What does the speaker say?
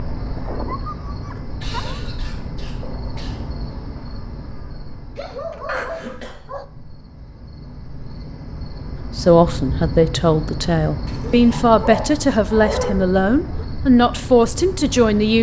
So often had they told the tale. Been far better to have left him alone and not forced him to join the